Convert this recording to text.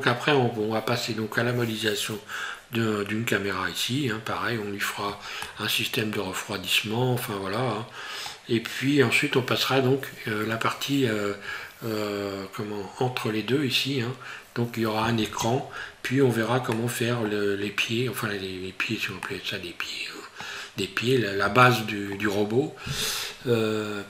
Après, on va passer donc à la modélisation d'une caméra ici, hein, pareil, on lui fera un système de refroidissement, enfin voilà, hein. Et puis ensuite on passera donc la partie entre les deux ici, hein. Donc il y aura un écran, puis on verra comment faire les pieds, enfin les pieds, si on appelle ça des pieds, hein, des pieds, la base du robot,